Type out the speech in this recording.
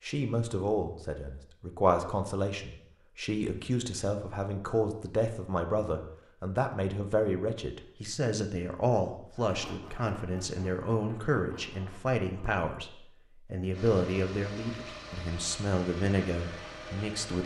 "She most of all," said Ernest, "requires consolation. She accused herself of having caused the death of my brother, and that made her very wretched." He says that they are all flushed with confidence in their own courage and fighting powers, and the ability of their leaders. Let him smell the vinegar mixed with